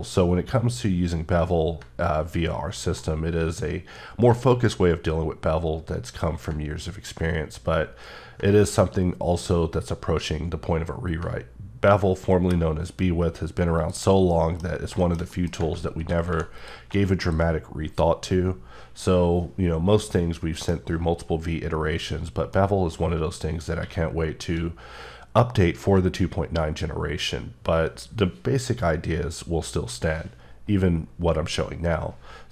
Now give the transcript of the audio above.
So when it comes to using bevel via our system, it is a more focused way of dealing with bevel that's come from years of experience, but it is something also that's approaching the point of a rewrite. Bevel, formerly known as bWidth, has been around so long that it's one of the few tools that we never gave a dramatic rethought to. So, you know, most things we've sent through multiple V iterations, but bevel is one of those things that I can't wait to update for the 2.9 generation. But the basic ideas will still stand, even what I'm showing now.